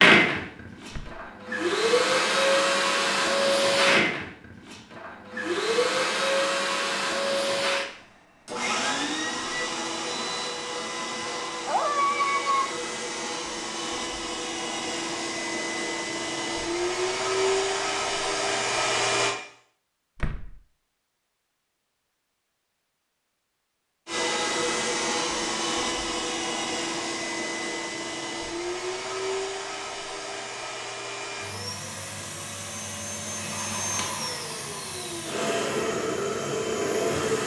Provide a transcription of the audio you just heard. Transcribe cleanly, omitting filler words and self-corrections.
(no speech)